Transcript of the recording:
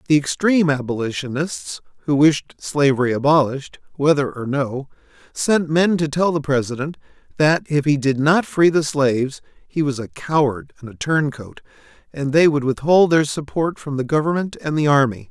The extreme abolitionists, who wished slavery abolished, whether or no, sent men to tell the president that if he did not free the slaves, he was a coward and a turncoat, and they would withhold their support from the government and the army.